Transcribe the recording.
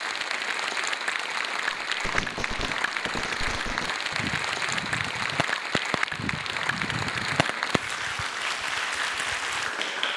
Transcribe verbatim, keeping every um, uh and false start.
(no speech)